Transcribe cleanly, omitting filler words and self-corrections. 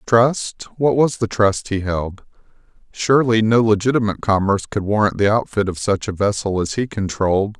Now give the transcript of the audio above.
Trust? What was the trust he held? Surely no legitimate commerce could warrant the outfit of such a vessel as he controlled.